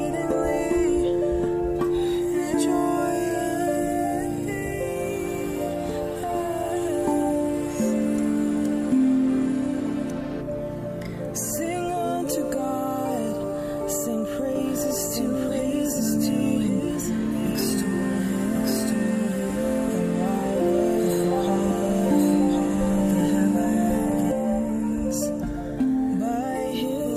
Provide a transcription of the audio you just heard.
(no speech)